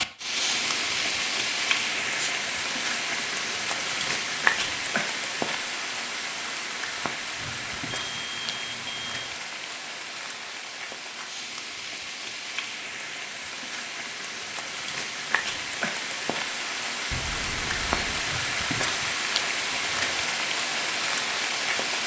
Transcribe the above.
(no speech)